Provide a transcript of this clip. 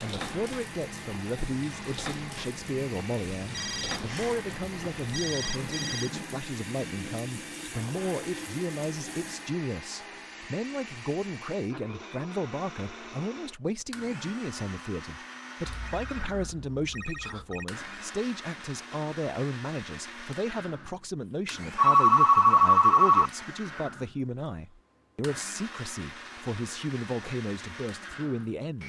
And the further it gets from Euripides, Ibsen, Shakespeare or Molière, the more it becomes like a mural painting from which flashes of lightning come, the more it realizes its genius. Men like Gordon Craig and Granville Barker are almost wasting their genius on the theatre. But by comparison to motion picture performers, stage actors are their own managers, for they have an approximate notion of how they look in the eye of the audience, which is but the human eye. They're of secrecy, for his human volcanoes to burst through in the end.